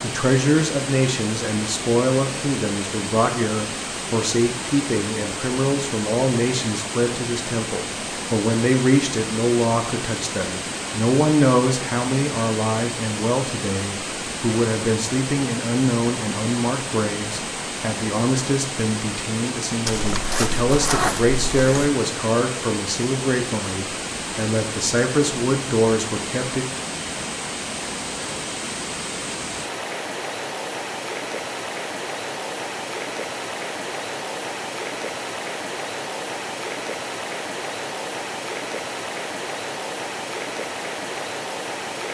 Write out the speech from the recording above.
The treasures of nations and the spoil of kingdoms were brought here for safekeeping, and criminals from all nations fled to this temple. For when they reached it, no law could touch them. No one knows how many are alive and well today who would have been sleeping in unknown and unmarked graves had the armistice been detained a single week. They tell us that the great stairway was carved from a single grapevine, and that the cypress wood doors were kept